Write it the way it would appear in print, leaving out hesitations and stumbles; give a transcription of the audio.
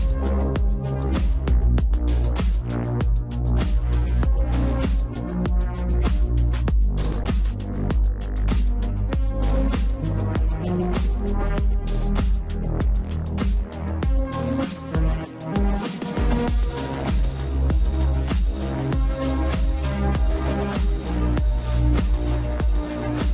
(no speech)